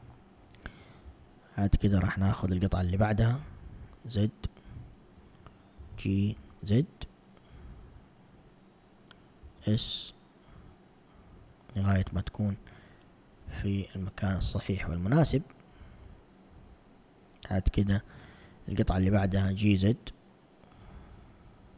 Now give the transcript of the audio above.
بعد كده راح ناخد القطعة اللي بعدها Z G Z S لغاية ما تكون في المكان الصحيح والمناسب. بعد كده القطعة اللي بعدها جي زد